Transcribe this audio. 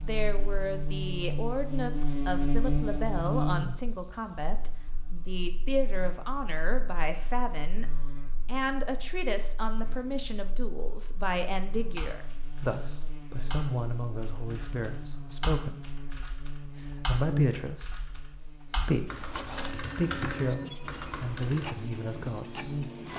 There were the Ordnance of Philip le Bel on Single Combat, the Theatre of Honor by Favin, and a treatise on the permission of duels by Andiguier. Thus, by someone among those holy spirits, spoken. And by Beatrice, speak securely, and believe in even of gods.